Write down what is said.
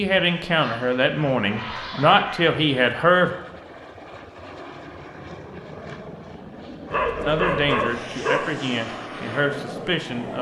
He had encountered her that morning, not till he had heard other dangers to apprehend and her suspicion of